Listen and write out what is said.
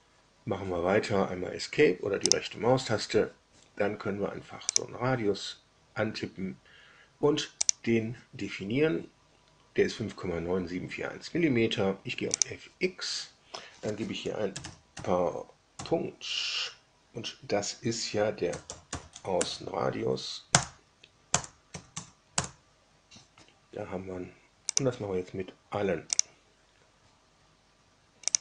Machen wir weiter, einmal Escape oder die rechte Maustaste. Dann können wir einfach so einen Radius antippen und den definieren. Der ist 5,9741 mm. Ich gehe auf FX, dann gebe ich hier ein paar Punkte und das ist ja der Außenradius. Da haben wir, und das machen wir jetzt mit allen